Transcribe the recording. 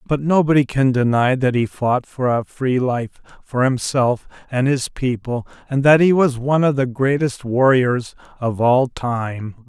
But nobody can deny that he fought for a free life for himself and his people, and that he was one of the greatest warriors of all time.